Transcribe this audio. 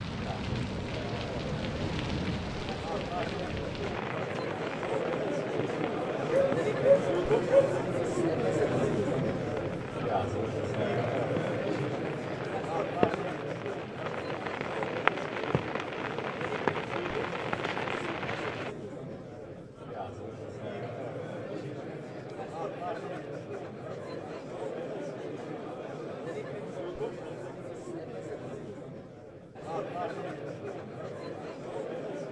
(no speech)